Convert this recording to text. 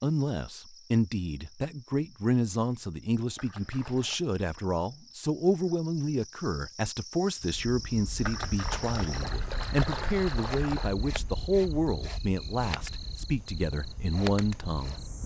Unless, indeed, that great renaissance of the English-speaking people should, after all, so overwhelmingly occur as to force this European city to be trilingual and prepare the way by which the whole world may at last speak together in one tongue.